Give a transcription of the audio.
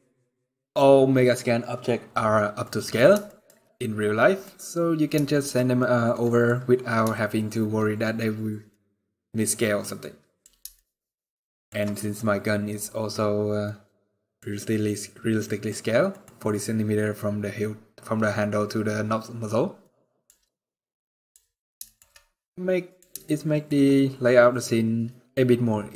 Omega Scan objects are up to scale in real life, so you can just send them over without having to worry that they will misscale or something. And since my gun is also realistically scaled, 40 cm from the handle to the muzzle, it make the layout of the scene a bit more